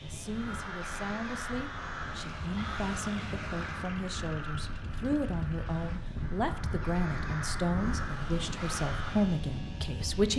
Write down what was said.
As soon as he was sound asleep, she unfastened the cloak from his shoulders, threw it on her own, left the granite and stones, and wished herself home again, case which